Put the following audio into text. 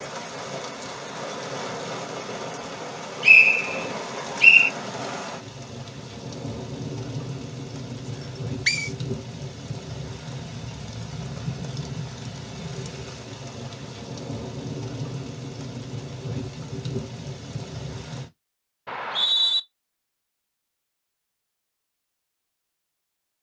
(no speech)